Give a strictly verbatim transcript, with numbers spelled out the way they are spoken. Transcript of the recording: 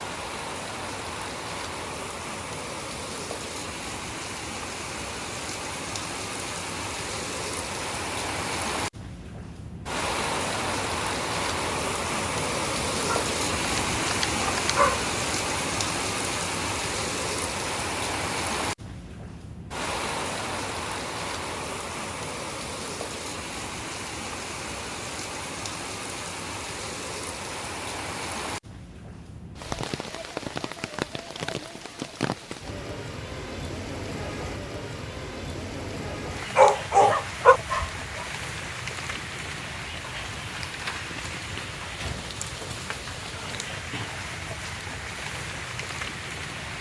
(no speech)